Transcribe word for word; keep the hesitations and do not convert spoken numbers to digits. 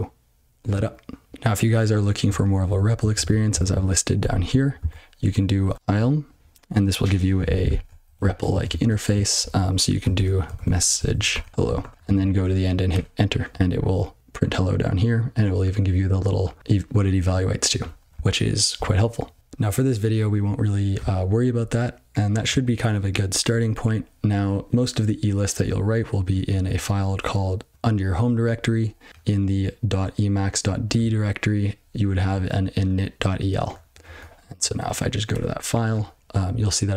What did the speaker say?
lit up. Now, if you guys are looking for more of a R E P L experience, as I've listed down here, you can do I L M, and this will give you a R E P L-like interface. Um, so you can do message hello, and then go to the end and hit enter, and it will print hello down here, and it will even give you the little, what it evaluates to, which is quite helpful. Now for this video, we won't really uh, worry about that, and that should be kind of a good starting point. Now, most of the E L I S that you'll write will be in a file called under your home directory. In the .emacs.d directory, you would have an init.el. And so now if I just go to that file, um, you'll see that